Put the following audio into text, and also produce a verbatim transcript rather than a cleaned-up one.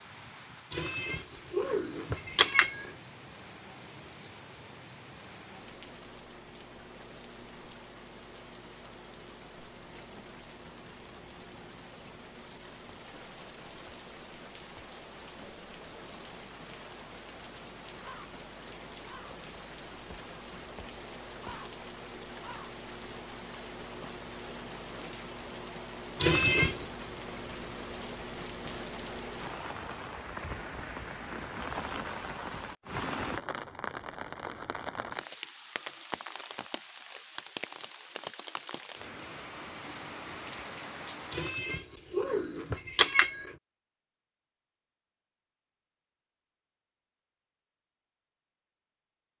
(no speech)